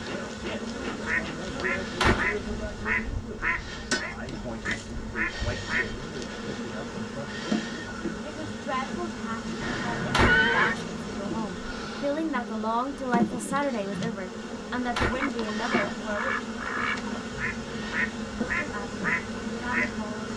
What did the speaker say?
Feeling that the long, delightful Saturday was over, and that the wind be another for a week.